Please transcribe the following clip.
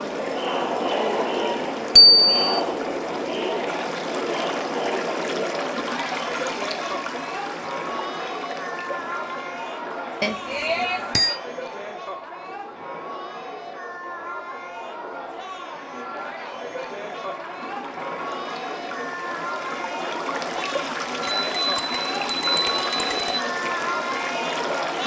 (no speech)